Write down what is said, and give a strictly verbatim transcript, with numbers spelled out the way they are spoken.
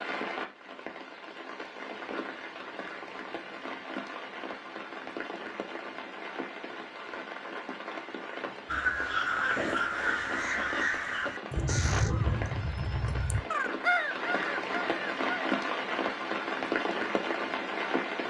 (no speech)